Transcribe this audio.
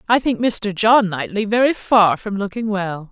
I think Mr. John Knightley very far from looking well.